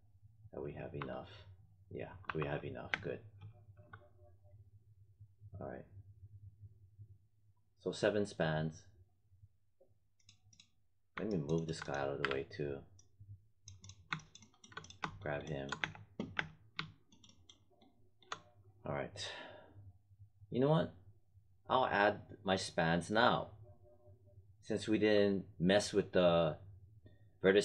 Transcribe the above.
that we have enough. Yeah, we have enough. Good. All right. So 7 spans. Let me move this guy out of the way too. Grab him. All right. You know what? I'll add my spans now, since we didn't mess with the